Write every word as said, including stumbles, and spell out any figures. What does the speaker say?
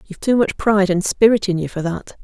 You've too much pride and spirit in you for that.